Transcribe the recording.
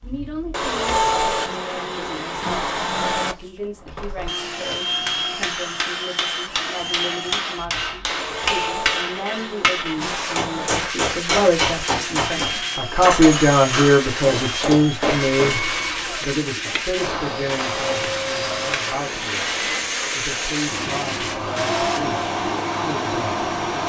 You need only 3 minutes to get some characters in this game. The Deegans, the P-rank courage, temperance, magnificence, magnanimity, modesty, vision, and manly ignorance among the virtues, as well as justice and strength. I copy it down here because it seems to me that it was the fittest beginning for the history of our household. If it please God, it is done.